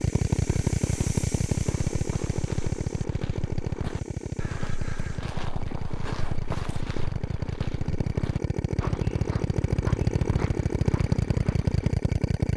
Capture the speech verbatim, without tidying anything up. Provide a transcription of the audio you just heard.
(no speech)